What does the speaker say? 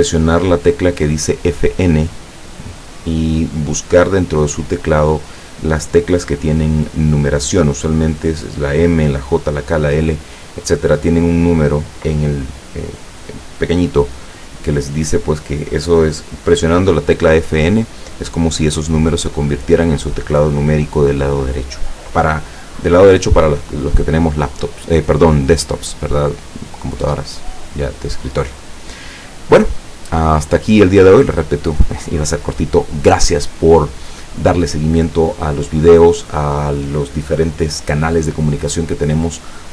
presionar la tecla que dice FN y buscar dentro de su teclado las teclas que tienen numeración. Usualmente es la M, la J, la K, la L, etcétera, tienen un número en el pequeñito que les dice pues que eso es, presionando la tecla FN es como si esos números se convirtieran en su teclado numérico del lado derecho. Del lado derecho para los que tenemos laptops, desktops, ¿verdad? Computadoras ya de escritorio. Bueno, hasta aquí el día de hoy. Les repito, iba a ser cortito. Gracias por darle seguimiento a los videos, a los diferentes canales de comunicación que tenemos